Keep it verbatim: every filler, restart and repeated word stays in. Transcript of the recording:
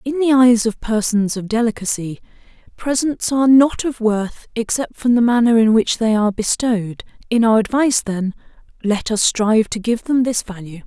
In the eyes of persons of delicacy, presents are not of worth except from the manner in which they are bestowed. In our advice, then, let us strive to give them this value.